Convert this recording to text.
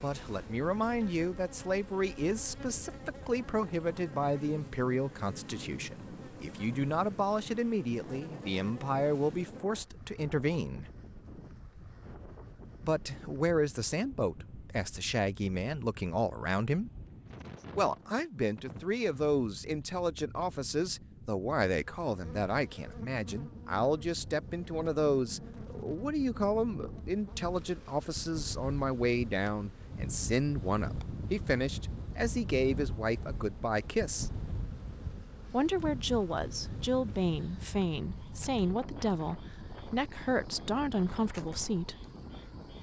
But let me remind you that slavery is specifically prohibited by the Imperial Constitution. If you do not abolish it immediately, the Empire will be forced to intervene." "But where is the sand-boat?" asked the Shaggy Man, looking all around him. "Well, I've been to 3 of those intelligent offices, though why they call them that I can't imagine. I'll just step into one of those, what do you call them, intelligent offices on my way down and send one up," he finished as he gave his wife a goodbye kiss. Wonder where Jill was. Jill Bane, Fane, Sane, what the devil? Neck hurts, darned uncomfortable seat.